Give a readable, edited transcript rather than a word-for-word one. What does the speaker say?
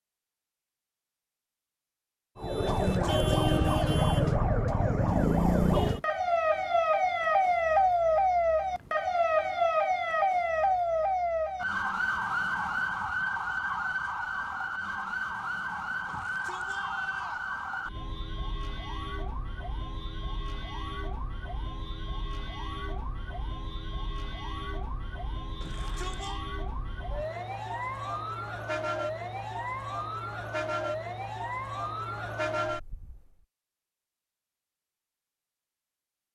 (no speech)